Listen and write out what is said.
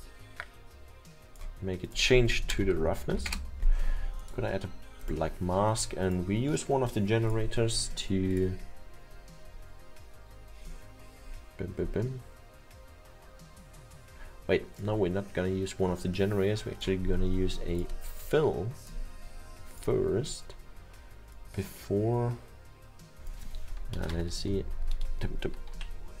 make a change to the roughness. I'm gonna add a black mask, and we use one of the generators to Wait, no, we're not gonna use one of the generators. We're actually gonna use a fill first before let's see.